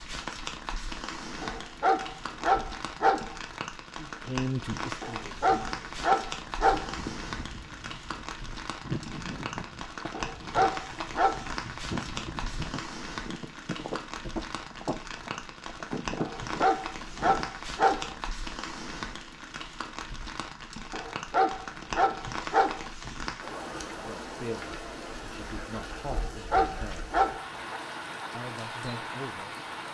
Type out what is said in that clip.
Into this video.